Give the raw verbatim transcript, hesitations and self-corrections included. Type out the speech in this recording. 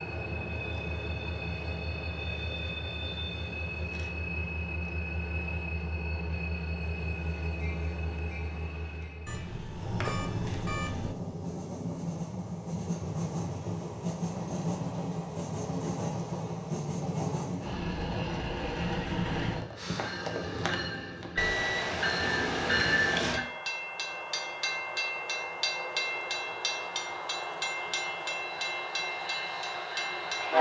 (no speech)